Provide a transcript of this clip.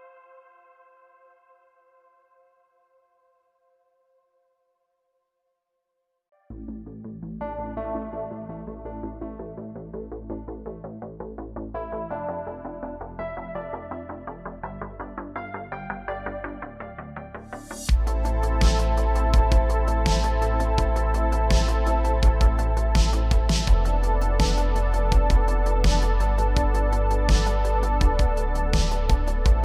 (no speech)